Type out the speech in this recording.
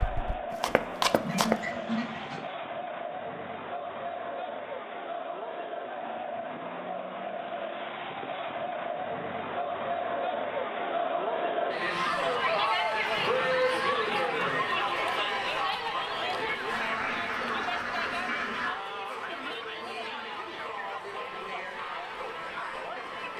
(no speech)